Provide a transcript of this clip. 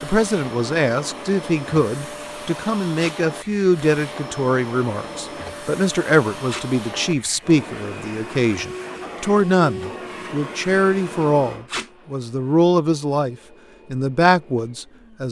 The president was asked, if he could, to come and make a few dedicatory remarks, but Mr. Everett was to be the chief speaker of the occasion. Toward none, with charity for all, was the rule of his life in the backwoods